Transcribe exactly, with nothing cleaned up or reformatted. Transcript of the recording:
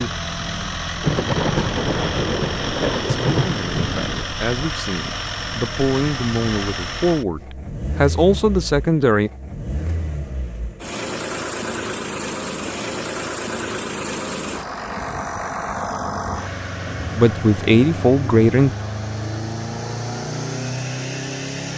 Slowly, in fact, as we've seen, the pulling the moon a little forward has also the secondary but with eighty-fold greater